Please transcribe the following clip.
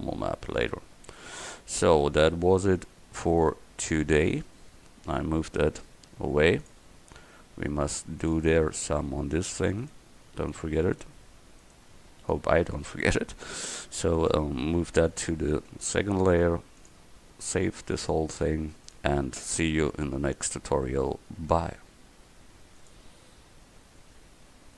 map later. So that was it for today. I moved that away. We must do there some on this thing. Don't forget it. Hope I don't forget it. So move that to the second layer. Save this whole thing. And see you in the next tutorial. Bye.